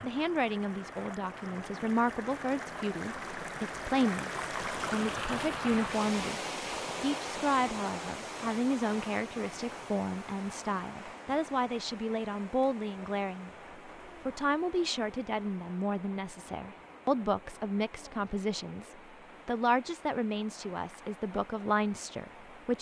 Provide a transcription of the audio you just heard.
The handwriting of these old documents is remarkable for its beauty, its plainness, and its perfect uniformity. Each scribe, however, having his own characteristic form and style. That is why they should be laid on boldly and glaringly, for time will be sure to deaden them more than necessary. Old books of mixed compositions. The largest that remains to us is the Book of Leinster, which